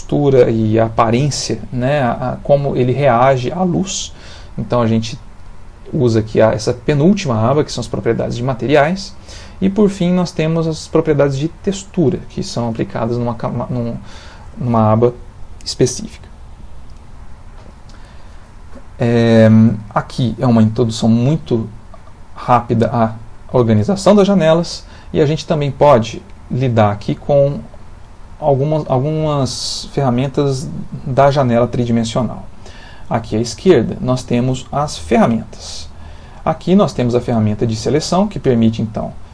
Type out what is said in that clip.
textura e a aparência, né, como ele reage à luz. Então a gente usa aqui essa penúltima aba, que são as propriedades de materiais. E por fim nós temos as propriedades de textura, que são aplicadas numa aba específica. Aqui é uma introdução muito rápida à organização das janelas, e a gente também pode lidar aqui com algumas ferramentas da janela tridimensional. Aqui à esquerda nós temos as ferramentas. Aqui nós temos a ferramenta de seleção, que permite então